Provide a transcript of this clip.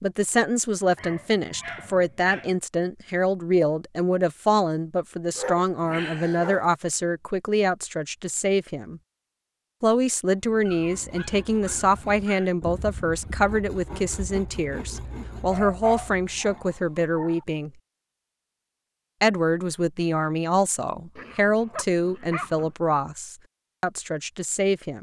But the sentence was left unfinished, for at that instant Harold reeled and would have fallen but for the strong arm of another officer quickly outstretched to save him. Chloe slid to her knees and, taking the soft white hand in both of hers, covered it with kisses and tears, while her whole frame shook with her bitter weeping. Edward was with the army also, Harold too, and Philip Ross, outstretched to save him.